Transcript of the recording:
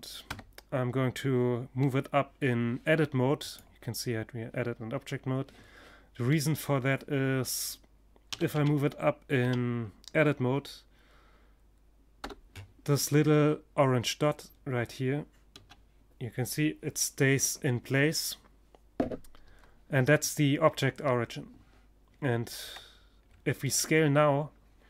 I'm going to move it up in edit mode. You can see it, we edit in object mode. The reason for that is if I move it up in edit mode, this little orange dot right here, you can see it stays in place, and that's the object origin. And if we scale now,